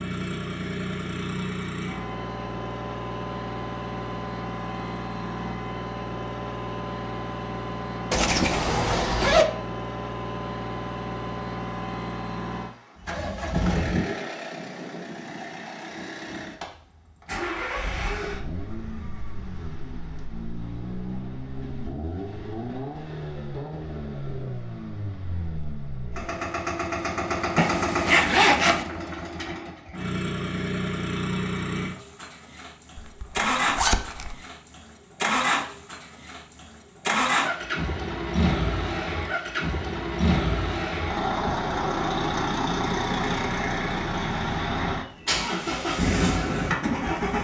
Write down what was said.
(no speech)